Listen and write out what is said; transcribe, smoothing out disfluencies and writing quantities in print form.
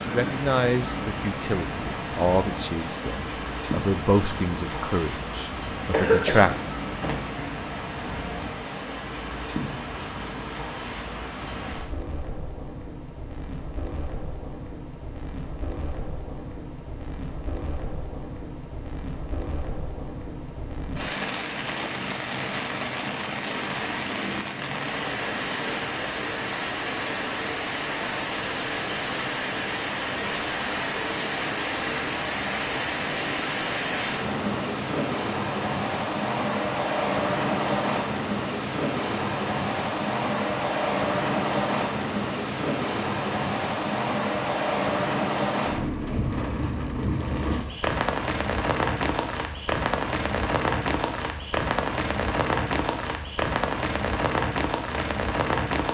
She recognized the futility of all that she had said, of her boastings of courage, of her detraction.